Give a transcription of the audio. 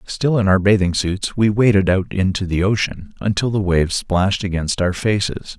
Still in our bathing suits, we waded out into the ocean until the waves splashed against our faces.